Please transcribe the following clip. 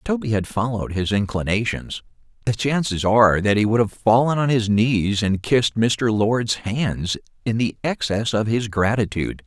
Toby had followed his inclinations. The chances are that he would have fallen on his knees and kissed Mr. Lord's hands in the excess of his gratitude.